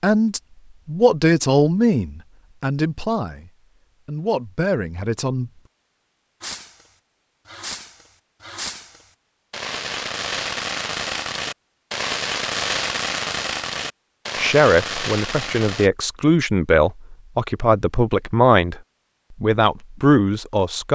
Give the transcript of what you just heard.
And what did it all mean and imply? And what bearing had it on... Sheriff, when the question of the Exclusion Bill occupied the public mind, without bruise or scar,